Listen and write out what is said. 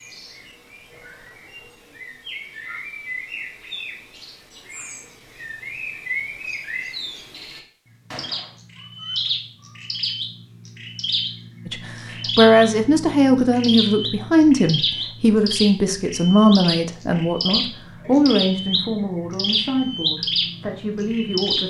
Whereas if Mr. Hale could only have looked behind him, he would have seen biscuits and marmalade and whatnot, all arranged in formal order on the sideboard, that you believe you ought to